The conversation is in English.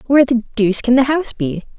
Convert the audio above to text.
Where the deuce can the house be?